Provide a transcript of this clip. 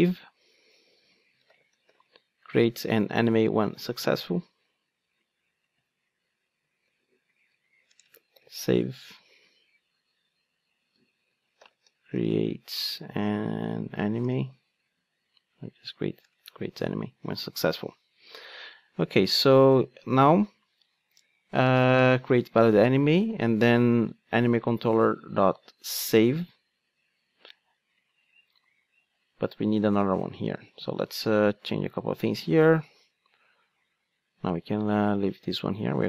creates an animate when successful. Save, creates an anime. I just creates anime when successful. Okay, so now create valid anime, and then anime controller dot save. But we need another one here, so let's change a couple of things here. Now we can leave this one here.